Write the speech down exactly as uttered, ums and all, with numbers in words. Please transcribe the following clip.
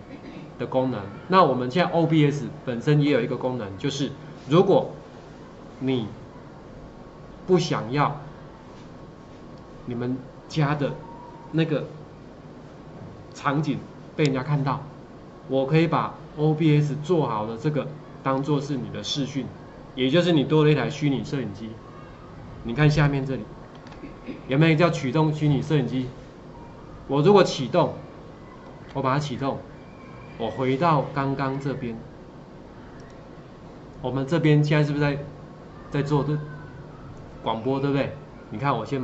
的功能。那我们现在 O B S 本身也有一个功能，就是如果你不想要你们家的那个场景被人家看到，我可以把 O B S 做好的这个当做是你的视讯，也就是你多了一台虚拟摄影机。你看下面这里有没有叫启动虚拟摄影机？我如果启动，我把它启动，我回到刚刚这边，我们这边现在是不是在在做这广播，对不对？你看我先。